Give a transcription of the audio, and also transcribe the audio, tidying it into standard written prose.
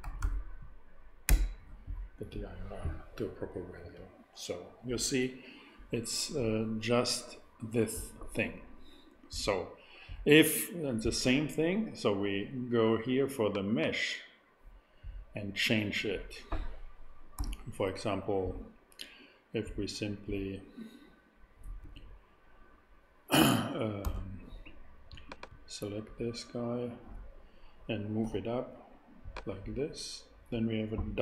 the DIR to a proper value. So you see, it's just this thing. So if the same thing, so we go here for the mesh and change it. For example, if we simply select this guy and move it up like this, then we have a